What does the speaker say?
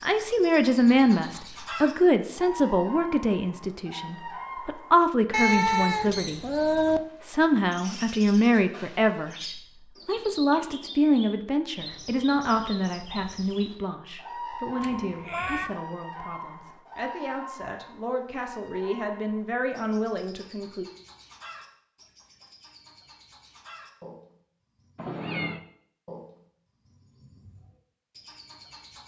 I see marriage as a man must, a good, sensible, workaday institution, but awfully curving to one's liberty. Somehow, after you're married forever, life has lost its feeling of adventure. It is not often that I pass a nuit blanche, but when I do, I settle world problems. At the outset, Lord Castlereagh had been very unwilling to conclude.